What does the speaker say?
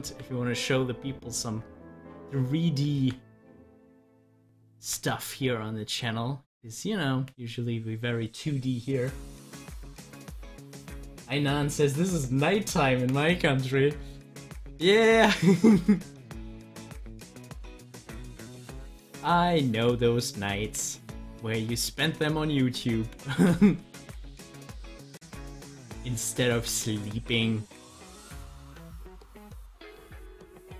if you want to show the people some 3D stuff here on the channel, is, you know, usually we're very 2D here. Ainan says this is nighttime in my country. Yeah! I know those nights where you spent them on YouTube instead of sleeping.